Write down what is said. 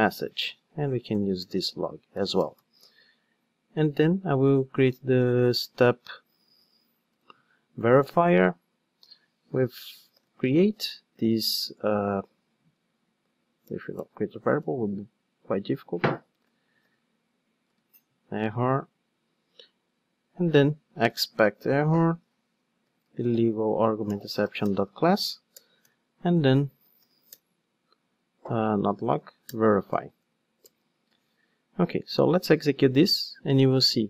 message, and we can use this log as well. And then I will create the step verifier with create this. If you don't create a variable, it will be quite difficult. Error, and then expect error, illegal argument exception.class, and then not log, verify. Okay, so let's execute this, and you will see